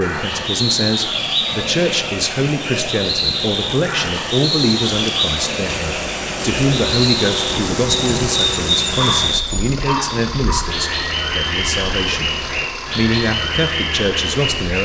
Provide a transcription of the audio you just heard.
Catechism says, "The Church is holy Christianity, or the collection of all believers under Christ their head, to whom the Holy Ghost through the Gospels and Sacraments promises, communicates and administers heavenly salvation," meaning that the Catholic Church is lost in error